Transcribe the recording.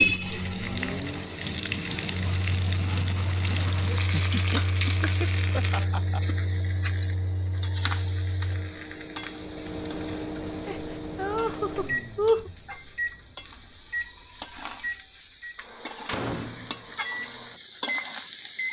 (no speech)